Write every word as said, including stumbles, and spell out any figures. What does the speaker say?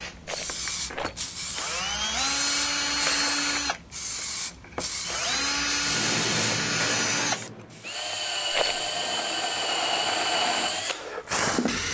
(no speech)